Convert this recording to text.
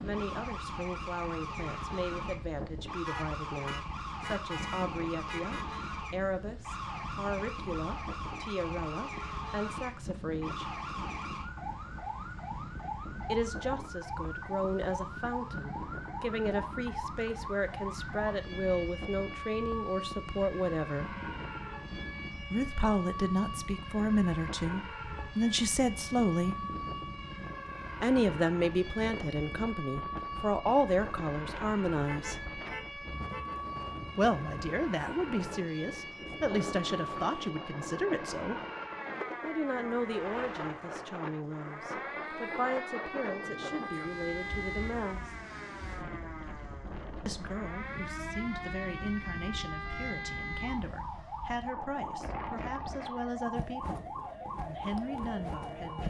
Many other spring flowering plants may with advantage be divided now, such as Aubrietia, Arabis, Auricula, Tiarella, and Saxifrage. It is just as good grown as a fountain, giving it a free space where it can spread at will with no training or support whatever. Ruth Powlett did not speak for a minute or two, and then she said slowly, "Any of them may be planted in company, for all their colors harmonize." "Well, my dear, that would be serious. At least I should have thought you would consider it so." "I do not know the origin of this charming rose, but by its appearance it should be related to the damask." This girl, who seemed the very incarnation of purity and candor, had her price, perhaps as well as other people, and Henry Dunbar had